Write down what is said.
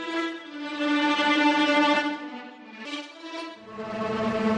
(no speech)